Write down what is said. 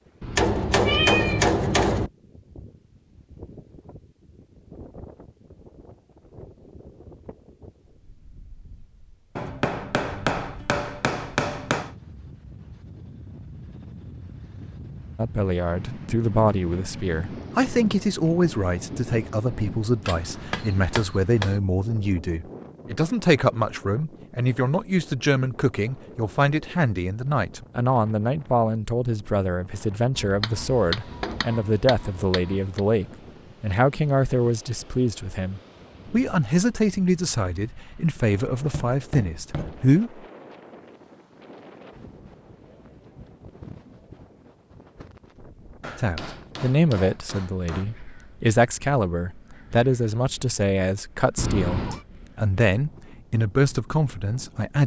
At Belliard, through the body with a spear. I think it is always right to take other people's advice in matters where they know more than you do. It doesn't take up much room, and if you're not used to German cooking, you'll find it handy in the night. Anon the knight Balin told his brother of his adventure of the sword, and of the death of the Lady of the Lake, and how King Arthur was displeased with him. We unhesitatingly decided in favour of the 5 thinnest, who, out. The name of it, said the lady, is Excalibur. That is as much to say as cut steel. And then, in a burst of confidence, I added